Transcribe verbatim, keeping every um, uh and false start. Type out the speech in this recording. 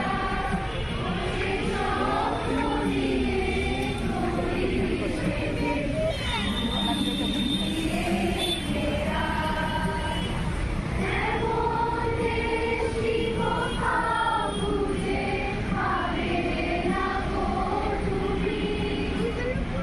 (no speech)